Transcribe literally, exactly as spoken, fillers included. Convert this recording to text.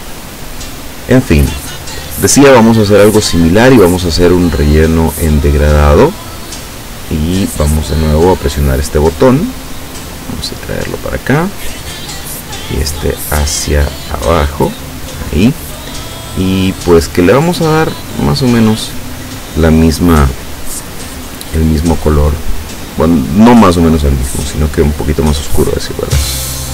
En fin, decía, vamos a hacer algo similar y vamos a hacer un relleno en degradado. Y vamos de nuevo a presionar este botón. Vamos a traerlo para acá y este hacia abajo, ahí. Y pues que le vamos a dar más o menos la misma, el mismo color. Bueno, no más o menos el mismo, sino que un poquito más oscuro, así, ¿verdad?